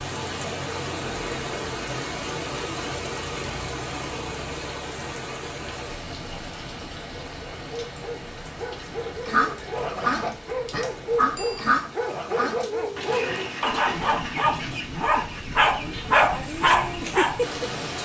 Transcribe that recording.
(no speech)